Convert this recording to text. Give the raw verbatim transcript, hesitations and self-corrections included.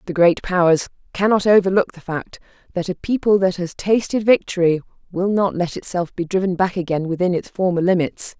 The great powers cannot overlook the fact that a people that has tasted victory will not let itself be driven back again within its former limits.